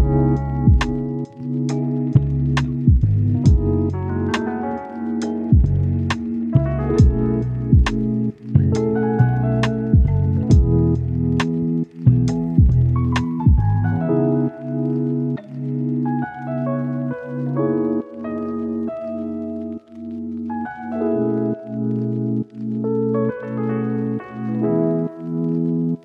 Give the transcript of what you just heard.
(no speech)